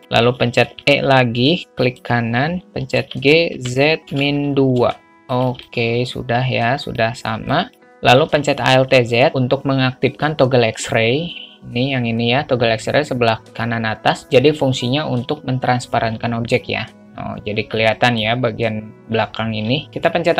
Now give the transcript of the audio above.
Lalu pencet E lagi, klik kanan, pencet G, Z, min 2. Oke, sudah ya, sudah sama. Lalu pencet Alt Z untuk mengaktifkan toggle X-ray. Ini yang ini ya, toggle X-ray sebelah kanan atas. Jadi fungsinya untuk mentransparankan objek ya. Oh, jadi kelihatan ya bagian belakang ini. Kita pencet